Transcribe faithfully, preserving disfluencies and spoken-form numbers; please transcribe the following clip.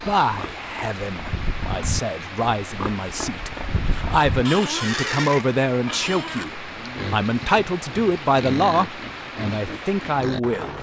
By heaven, I said, rising in my seat, I've a notion to come over there and choke you. I'm entitled to do it by the law, and I think I will.